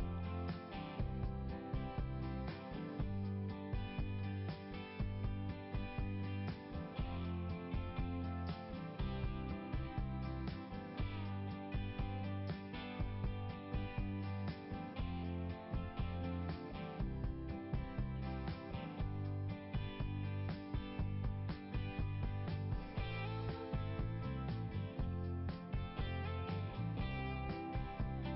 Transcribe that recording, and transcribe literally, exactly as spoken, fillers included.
(no speech)